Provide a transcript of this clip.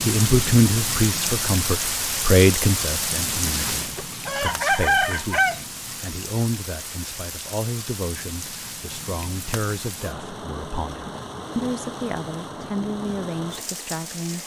He importuned his priests for comfort, prayed, confessed, and community. God's faith was weak, and he owned that, in spite of all his devotions, the strong terrors of death were upon him. Members of the other tenderly arranged the straggling